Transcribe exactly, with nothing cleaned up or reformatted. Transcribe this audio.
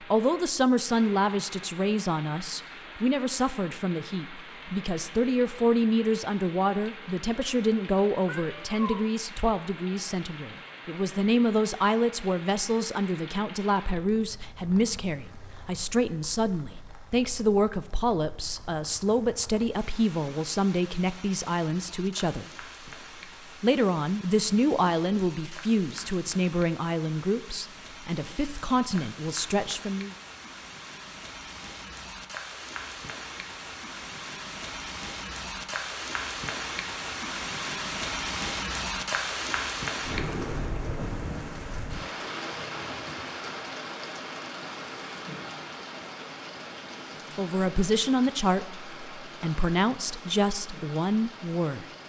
Although the summer sun lavished its rays on us, we never suffered from the heat, because thirty or forty meters underwater, the temperature didn't go over ten degrees, twelve degrees centigrade. It was the name of those islets where vessels under the Count de la Pérouse had miscarried. I straightened suddenly. Thanks to the work of polyps, a slow but steady upheaval will someday connect these islands to each other. Later on, this new island will be fused to its neighboring island groups, and a fifth continent will stretch from the... over a position on the chart and pronounced just one word.